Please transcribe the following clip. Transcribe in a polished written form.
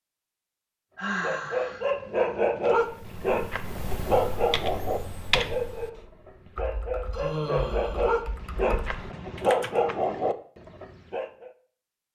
(no speech)